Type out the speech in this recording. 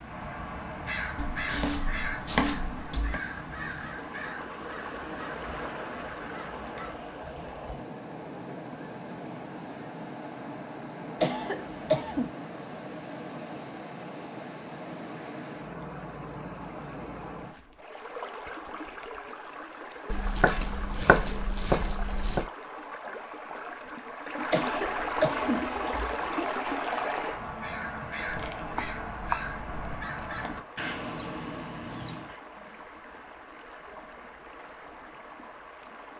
(no speech)